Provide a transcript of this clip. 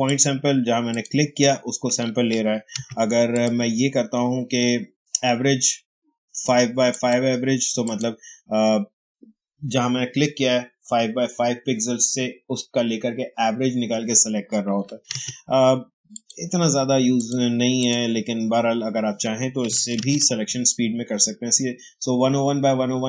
Point sample जहां मैंने click किया उसको सैंपल ले रहा है। अगर मैं ये करता हूं कि एवरेज 5x5 एवरेज, तो मतलब जहां मैंने क्लिक किया है 5x5 पिक्सल्स से उसका लेकर के एवरेज निकाल के सेलेक्ट कर रहा होता है। इतना ज़्यादा यूज नहीं है, लेकिन बहरहाल अगर आप चाहें तो इससे भी सिलेक्शन स्पीड में कर सकते हैं। सो 101x101